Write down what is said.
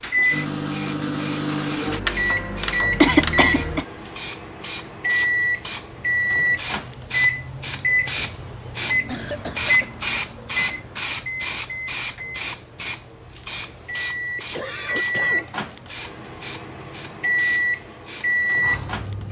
(no speech)